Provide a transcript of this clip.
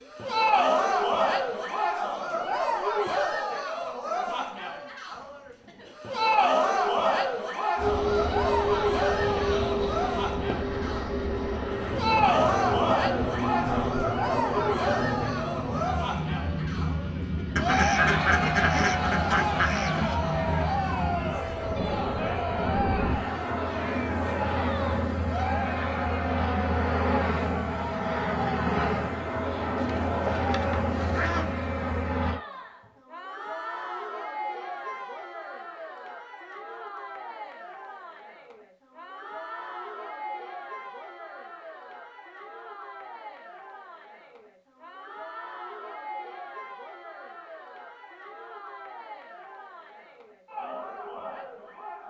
(no speech)